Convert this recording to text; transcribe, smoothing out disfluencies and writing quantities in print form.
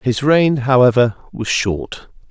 His reign, however, was short.